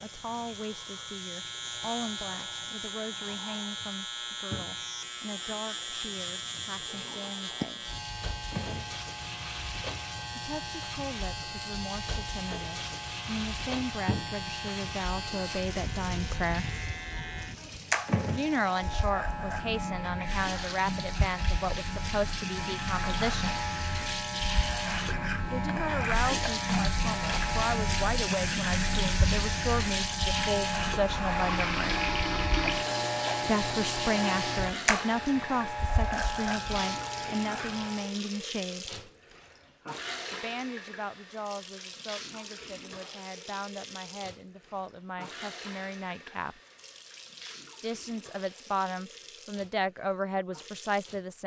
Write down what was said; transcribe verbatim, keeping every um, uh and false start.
a tall waisted figure, all in black, with a rosary hanging from a girdle, and a dark beard half concealing the face. He touched his cold lips with remorseful tenderness, and in the same breath registered a vow to obey that dying prayer. The funeral, in short, was hastened on account of the rapid advance of what was supposed to be decomposition. They did not arouse me from my slumber, for I was wide awake when I screamed, but they restored me to the full possession of my memory. Jasper sprang after it, but nothing crossed the second stream of light, and nothing remained in the shade. The bandage about the jaws was a silk handkerchief in which I had bound up my head in default of my customary nightcap. The distance of its bottom from the deck overhead was precisely the